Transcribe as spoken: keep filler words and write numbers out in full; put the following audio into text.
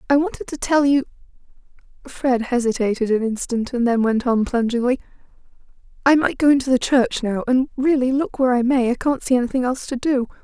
I wanted to tell you—" Fred hesitated an instant and then went on plungingly. "I might go into the church now, and really, look where I may, I can't see anything else to do.